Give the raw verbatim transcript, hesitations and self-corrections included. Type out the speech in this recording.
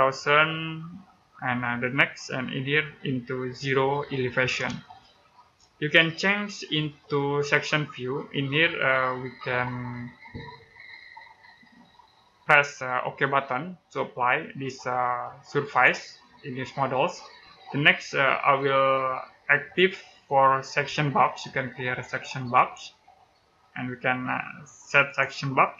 thousand and uh, the next and here into zero elevation. You can change into section view. In here uh, we can press uh, OK button to apply this uh, surface in these models. The next uh, I will active for section bumps. You can clear section bumps and we can uh, set section bump